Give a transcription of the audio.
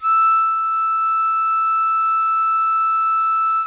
(no speech)